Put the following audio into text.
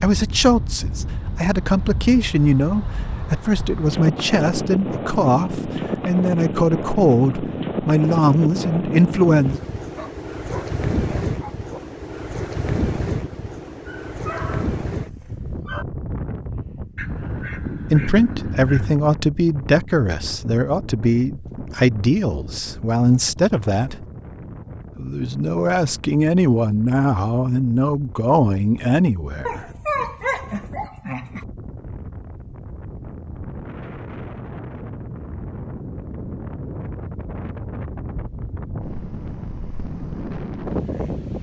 I was at Schultz's. I had a complication, you know. At first it was my chest and a cough, and then I caught a cold, my lungs, and influenza. In print, everything ought to be decorous. There ought to be ideals. Well, instead of that, there's no asking anyone now and no going anywhere.